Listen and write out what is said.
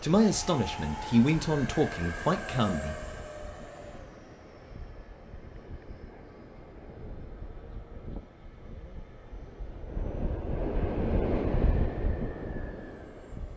To my astonishment, he went on talking quite calmly.